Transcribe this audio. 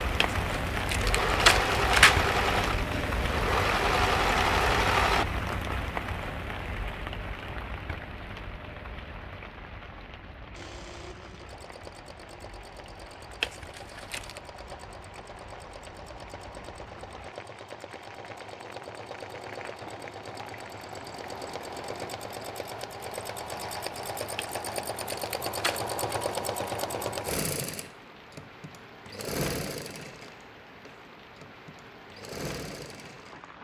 (no speech)